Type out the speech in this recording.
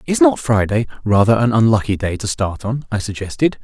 Is not Friday rather an unlucky day to start on? I suggested.